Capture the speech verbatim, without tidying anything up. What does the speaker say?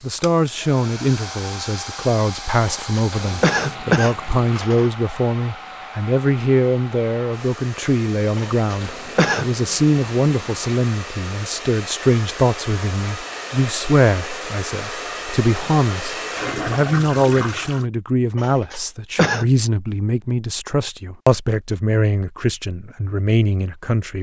The stars shone at intervals as the clouds passed from over them. The dark pines rose before me, and every here and there a broken tree lay on the ground. It was a scene of wonderful solemnity, and stirred strange thoughts within me. "You swear," I said, "to be harmless, but have you not already shown a degree of malice that should reasonably make me distrust you?" The prospect of marrying a Christian and remaining in a country